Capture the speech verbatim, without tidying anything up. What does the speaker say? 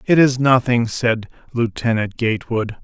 "It is nothing," said Lieutenant Gatewood.